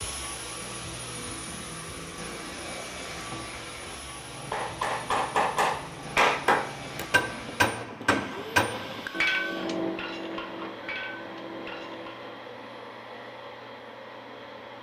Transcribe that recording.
(no speech)